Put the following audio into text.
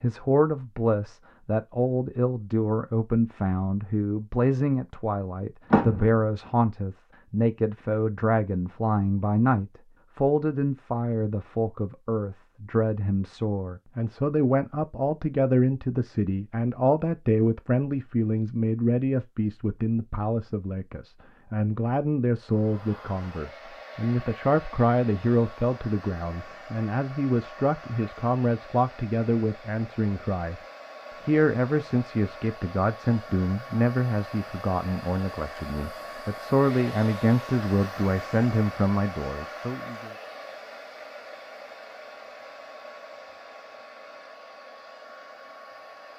His hoard of bliss that old ill-doer open found, who, blazing at twilight, the barrows haunteth, naked foe dragon flying by night. Folded in fire the folk of earth dread him sore. And so they went up all together into the city, and all that day with friendly feelings made ready a feast within the palace of Lycus, and gladdened their souls with converse. And with a sharp cry the hero fell to the ground, and as he was struck his comrades flocked together with answering cry. Here, ever since he escaped the God-sent doom, never has he forgotten or neglected me, but sorely and against his will do I send him from my doors. So eager.